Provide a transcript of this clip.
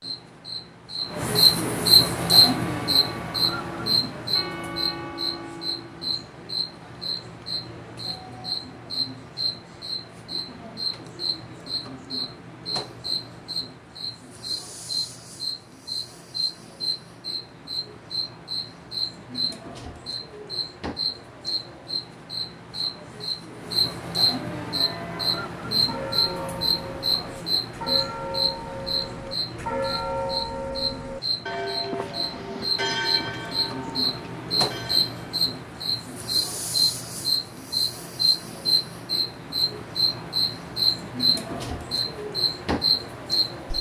(no speech)